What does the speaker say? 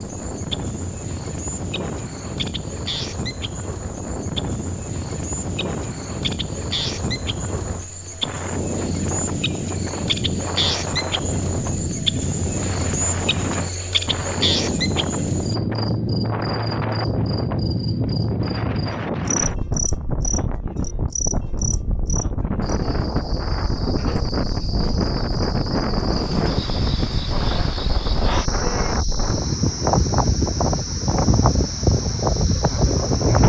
(no speech)